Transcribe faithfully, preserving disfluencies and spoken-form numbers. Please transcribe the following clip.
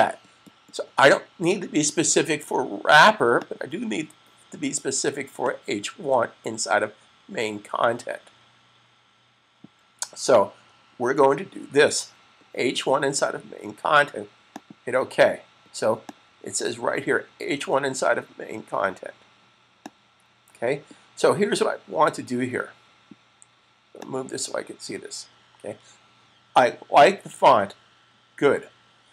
that. So I don't need to be specific for wrapper, but I do need to be specific for H one inside of main content. So we're going to do this, H one inside of main content. Hit OK. So it says right here, H one inside of main content. Okay. So here's what I want to do here. I'm going to move this so I can see this. Okay. I like the font. Good.